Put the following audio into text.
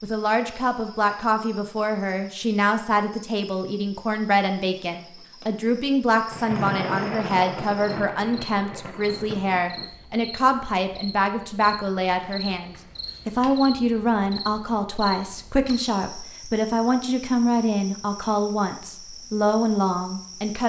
With a large cup of black coffee before her, she now sat at the table eating corn bread and bacon. A drooping black sunbonnet on her head covered her unkempt, grizzly hair, and a cob pipe and bag of tobacco lay at her hand. "If I want you to run, I'll call twice, quick and sharp; but if I want you to come right in, I'll call once, low and long, and cut